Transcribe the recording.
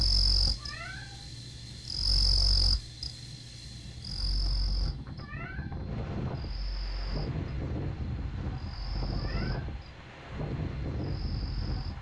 (no speech)